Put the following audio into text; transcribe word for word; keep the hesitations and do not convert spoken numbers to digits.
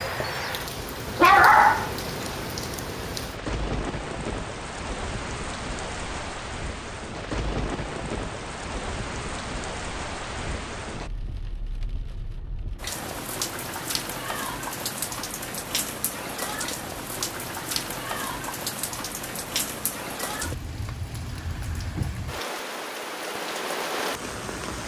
(no speech)